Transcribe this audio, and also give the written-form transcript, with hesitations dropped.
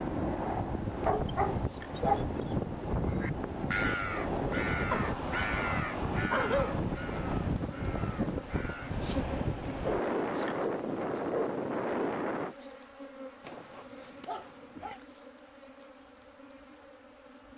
(no speech)